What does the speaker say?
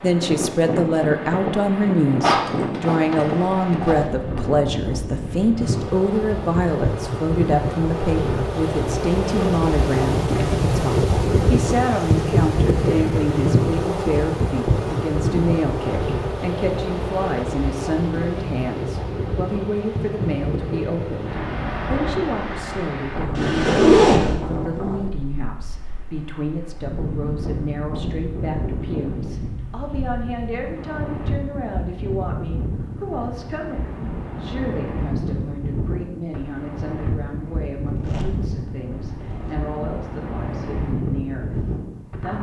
Then she spread the letter out on her knees, drawing a long breath of pleasure as the faintest odor of violets floated up from the paper with its dainty monogram at the top. He sat on the counter, dangling his big bare feet against a nail keg and catching flies in his sunburned hands while he waited for the mail to be opened. Then she walked slowly down the little meeting house between its double rows of narrow, straight-backed pews. "I'll be on hand every time you turn around if you want me. Who else coming?" Surely it must have learned a great many on its underground way among the roots of things and all else that lies hidden in the earth. That